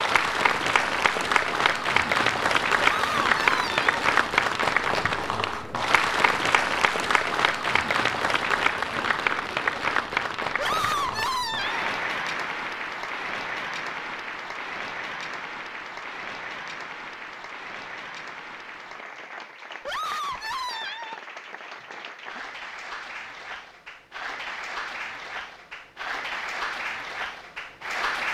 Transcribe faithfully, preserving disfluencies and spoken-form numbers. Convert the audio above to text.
(no speech)